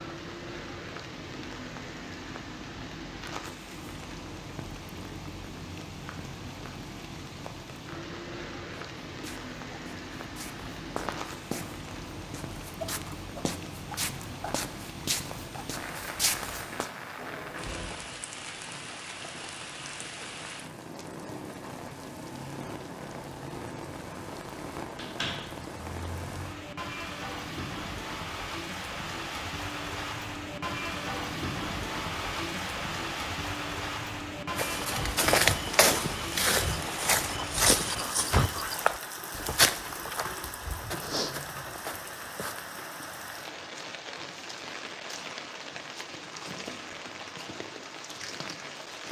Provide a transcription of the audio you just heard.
(no speech)